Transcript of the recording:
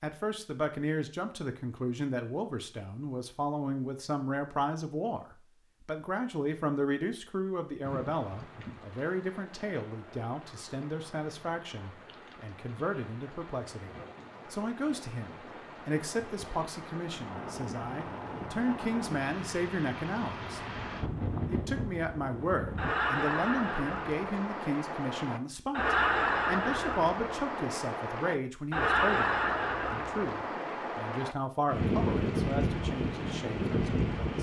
At first, the Buccaneers jumped to the conclusion that Wolverstone was following with some rare prize of war. But gradually, from the reduced crew of the Arabella, a very different tale leaked out to stem their satisfaction and convert it into perplexity. So I goes to him, and accept this poxy commission, says I. Turn king's man and save your neck and ours. He took me at my word, and the London pimp gave him the king's commission on the spot. And Bishop all but choked himself with rage when he was told it. True, and just how far to cover it so as to change the shape of his own place.